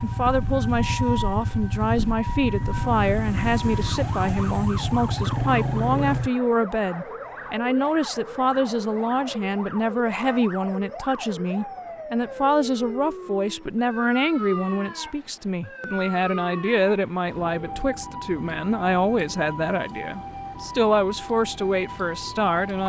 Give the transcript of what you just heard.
and father pulls my shoes off and dries my feet at the fire and has me to sit by him while he smokes his pipe long after you are abed. And I notice that father's is a large hand but never a heavy one when it touches me, and that father's is a rough voice but never an angry one when it speaks to me. I certainly had an idea that it might lie betwixt the two men. I always had that idea. Still, I was forced to wait for a start, and